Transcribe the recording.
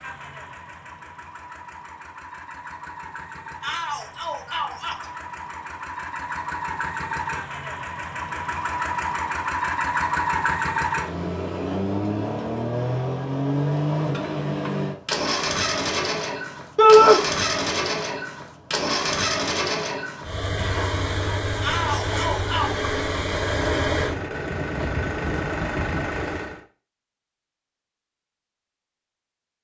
Ow, ow, ow, ow. Ow, ow, ow.